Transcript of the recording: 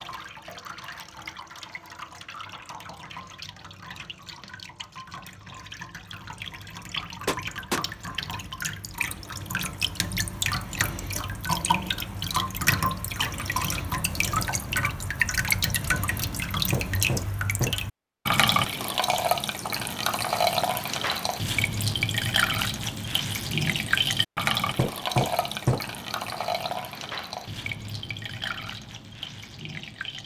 (no speech)